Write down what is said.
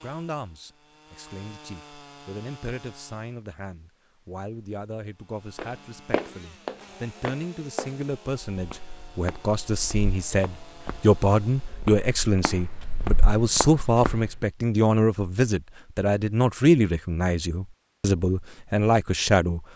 "Ground arms!" exclaimed the chief, with an imperative sign of the hand, while with the other he took off his hat respectfully. Then turning to the singular personage who had caused this scene, he said: "Your pardon, your Excellency, but I was so far from expecting the honour of a visit that I did not really recognize you. Invisible and like a shadow.